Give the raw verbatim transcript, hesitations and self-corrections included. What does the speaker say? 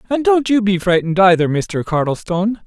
And don't you be frightened either, Mister Cardlestone.